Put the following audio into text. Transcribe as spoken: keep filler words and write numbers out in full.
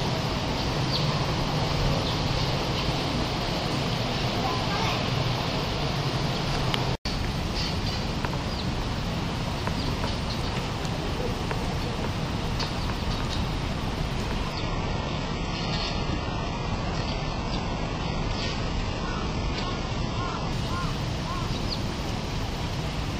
(no speech)